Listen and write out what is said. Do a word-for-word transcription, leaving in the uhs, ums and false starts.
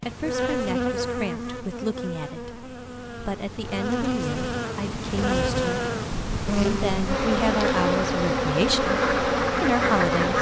At first my neck was cramped with looking at it, but at the end of the year I became used to it. And then we have our hours of recreation and our holidays.